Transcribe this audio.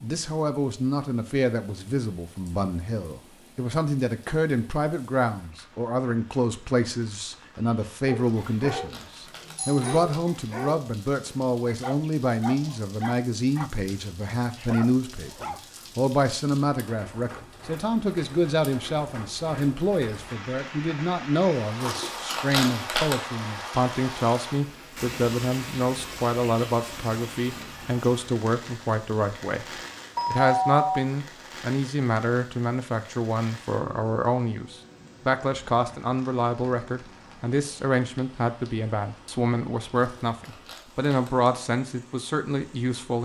This, however, was not an affair that was visible from Bun Hill. It was something that occurred in private grounds or other enclosed places and under favorable conditions. It was brought home to Grubb and Bert Smallways only by means of the magazine page of a halfpenny newspaper or by cinematograph record. So Tom took his goods out himself and sought employers for Bert who did not know of this strain of poetry. Ponting tells me that Debenham knows quite a lot about photography and goes to work in quite the right way. It has not been an easy matter to manufacture one for our own use. Backlash cost an unreliable record, and this arrangement had to be abandoned. This woman was worth nothing, but in a broad sense it was certainly useful